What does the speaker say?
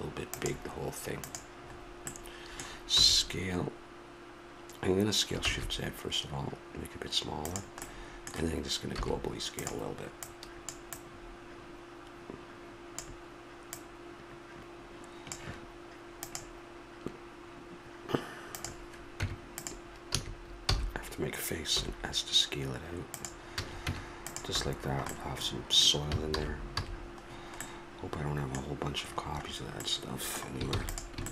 a little bit big, the whole thing. Scale. I'm going to scale Shift Z first of all, make it a bit smaller, and then I'm just going to globally scale a little bit. I have to make a face and has to scale it out. Just like that. I'll have some soil in there. Hope I don't have a whole bunch of copies of that stuff anywhere.